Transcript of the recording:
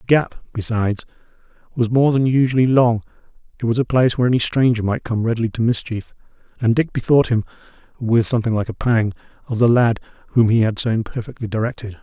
gap, besides, was more than usually long. It was a place where any stranger might come readily to mischief, and Dick bethought him, with something like a pang, of the lad whom he had so imperfectly directed.